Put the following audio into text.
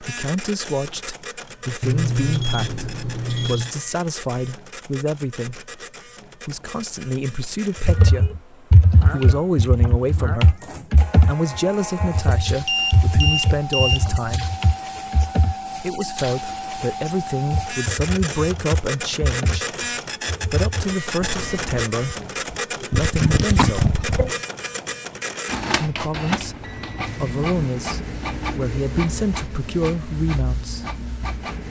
The Countess watched the things being packed, was dissatisfied with everything, was constantly in pursuit of Petya, who was always running away from her, and was jealous of Natasha, with whom he spent all his time. It was felt that everything would suddenly break up and change, but up to the 1st of September, nothing had done so. In the province of Voronezh, where he had been sent to procure remounts,